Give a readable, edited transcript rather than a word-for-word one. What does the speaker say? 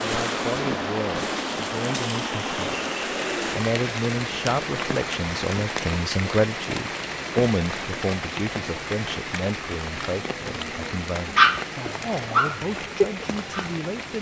large body of work, a great emotional core, and added meaning sharp reflections on nurturance and gratitude. Almonds performed the duties of friendship manfully and faithfully, I can vouch. By all, both judge you to relate the